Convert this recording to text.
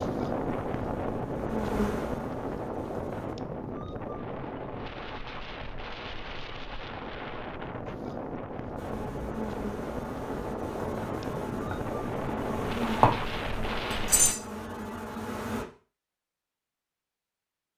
(no speech)